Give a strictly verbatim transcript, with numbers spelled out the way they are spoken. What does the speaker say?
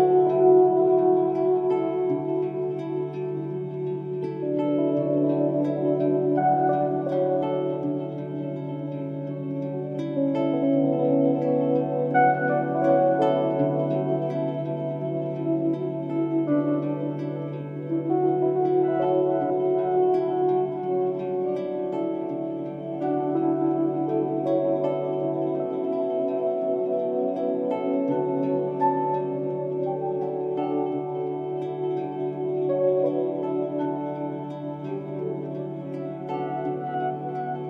(no speech)